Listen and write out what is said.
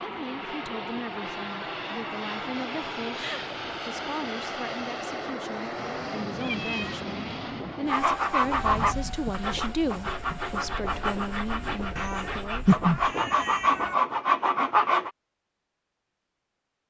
At length he told them everything, with the laughing of the fish, his father's threatened execution, and his own banishment, and asked their advice as to what he should do, whispered to Emmeline in a loud voice.